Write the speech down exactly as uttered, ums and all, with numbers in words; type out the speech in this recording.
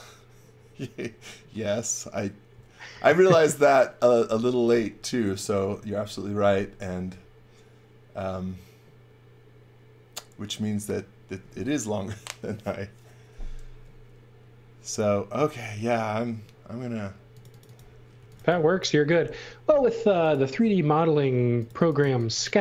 Yes, I I realized that a, a little late too, so you're absolutely right, and um, which means that it, it is longer than I. So okay, yeah, I'm I'm gonna. That works. You're good. Well, with uh, the three D modeling program Sketch.